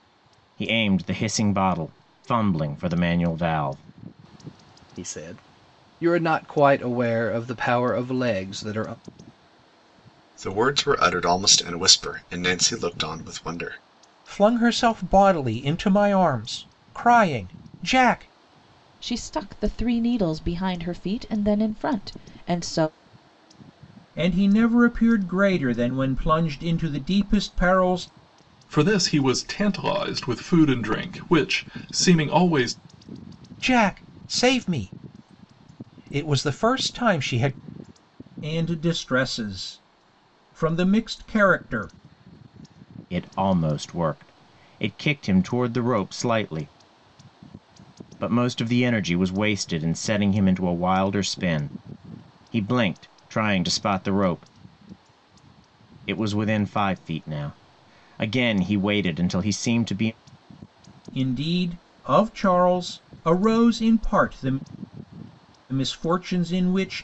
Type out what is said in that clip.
He aimed the hissing bottle, fumbling for the manual valve. He said, "You are not quite aware of the power of legs that are up." The words were uttered almost in a whisper, and Nancy looked on with wonder. Flung herself bodily into my arms, crying, "Jack!" She stuck the 3 needles behind her feet and then in front, and so... And he never appeared greater than when plunged into the deepest perils. For this he was tantalized with food and drink, which, seeming always... "Jack, save me!" It was the first time she had... And distresses. From the mixed character. It almost worked. It kicked him toward the rope slightly. But most of the energy was wasted in setting him into a wilder spin. He blinked, trying to spot the rope. It was within 5 feet now. Again he waited until he seemed to be... Indeed, of Charles arose in part the misfortunes in which